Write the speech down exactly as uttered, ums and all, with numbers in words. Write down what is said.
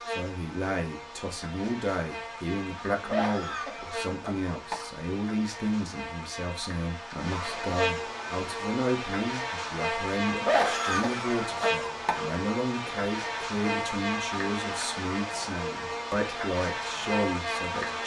So he lay, tossing all day, hearing the black mould or something else say all these things and himself saying, I must go. Out of an opening at the upper end of a stream of waterfall, ran along the cave clear between shores of smooth sand. Bright light shone so that